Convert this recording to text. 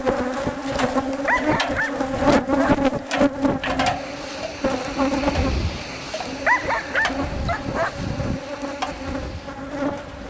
(no speech)